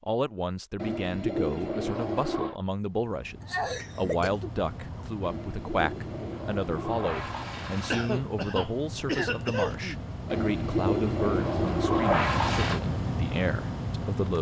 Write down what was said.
All at once there began to go a sort of bustle among the bulrushes. A wild duck flew up with a quack, another followed, and soon over the whole surface of the marsh a great cloud of birds went screaming and circling in the air of the little